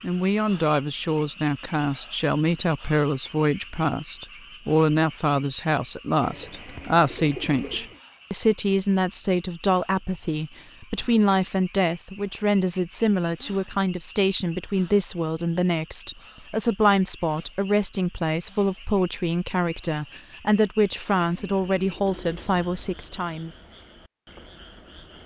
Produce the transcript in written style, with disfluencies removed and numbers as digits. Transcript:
And we on divers shores now cast shall meet our perilous voyage past, all in our Father's house at last. R.C. Trench. The city is in that state of dull apathy between life and death, which renders it similar to a kind of station between this world and the next, a sublime spot, a resting place full of poetry and character, and at which France had already halted 5 or 6 times.